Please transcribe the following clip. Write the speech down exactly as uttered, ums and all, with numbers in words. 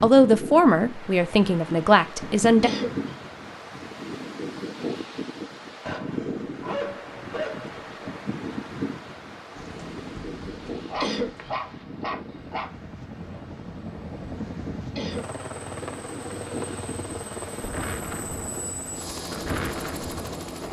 although the former, we are thinking of neglect, is undoubtedly.